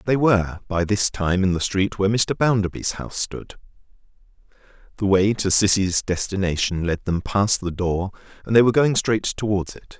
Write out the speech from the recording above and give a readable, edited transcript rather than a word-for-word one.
They were, by this time, in the street where Mr. Bounderby's house stood. The way to Cissy's destination led them past the door, and they were going straight towards it.